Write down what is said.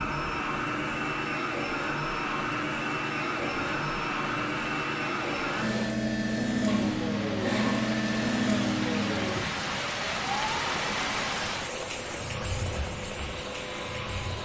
(no speech)